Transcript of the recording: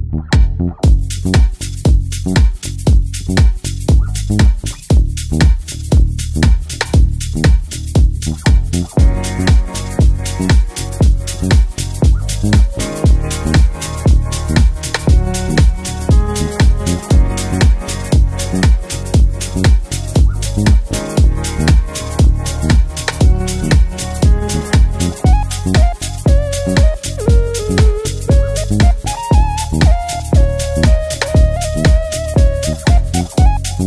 (no speech)